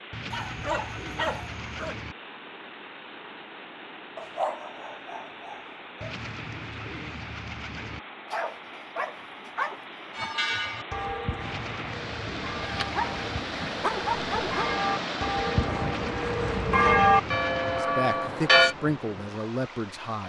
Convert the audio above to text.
Thick sprinkled as a leopard's hide.